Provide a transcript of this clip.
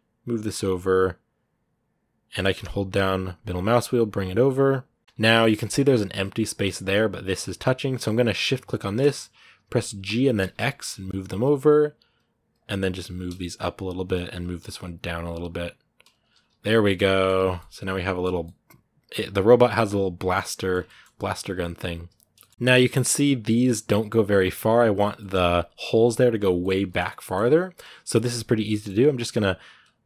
move this over, and I can hold down middle mouse wheel, bring it over. Now you can see there's an empty space there, but this is touching. So I'm going to shift click on this, press G and then X and move them over, and then just move these up a little bit and move this one down a little bit. There we go. So now we have a little, the robot has a little blaster gun thing. Now you can see these don't go very far. I want the holes there to go way back farther. So this is pretty easy to do. I'm just going to